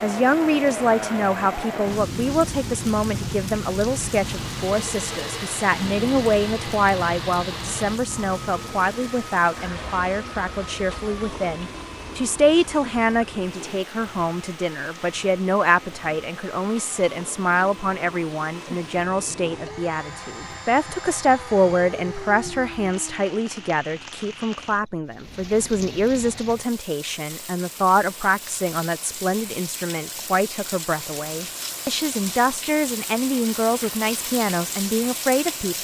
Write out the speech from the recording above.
As young readers like to know how people look, we will take this moment to give them a little sketch of the four sisters who sat knitting away in the twilight while the December snow fell quietly without and the fire crackled cheerfully within. She stayed till Hannah came to take her home to dinner, but she had no appetite and could only sit and smile upon everyone in a general state of beatitude. Beth took a step forward and pressed her hands tightly together to keep from clapping them, for this was an irresistible temptation, and the thought of practicing on that splendid instrument quite took her breath away. Dishes and dusters and envying girls with nice pianos and being afraid of people.